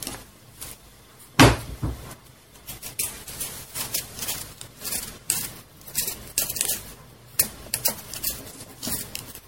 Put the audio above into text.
(no speech)